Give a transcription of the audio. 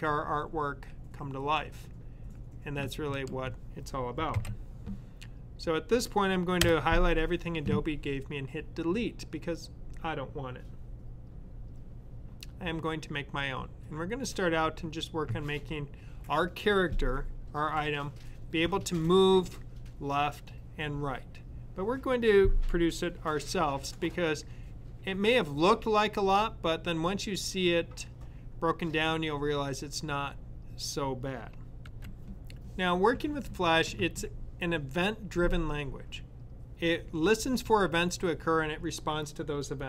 our artwork come to life. And that's really what it's all about. So at this point, I'm going to highlight everything Adobe gave me and hit delete because I don't want it. I am going to make my own. And we're going to start out and just work on making our character, our item, be able to move left and right. But we're going to produce it ourselves because it may have looked like a lot, but then once you see it broken down, you'll realize it's not so bad. Now, working with Flash, it's an event-driven language. It listens for events to occur and it responds to those events.